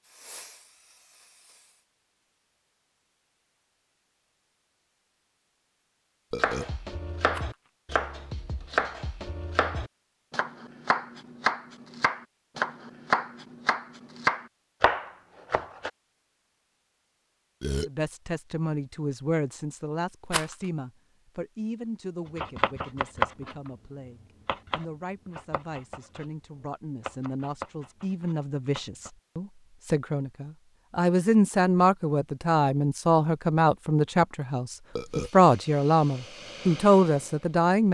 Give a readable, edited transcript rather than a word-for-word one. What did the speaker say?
The best testimony to his word since the last Quaresima, for even to the wicked, wickedness has become a plague, and the ripeness of vice is turning to rottenness in the nostrils even of the vicious. Said Kronika. I was in San Marco at the time and saw her come out from the chapter house with Fra Girolamo, who told us that the dying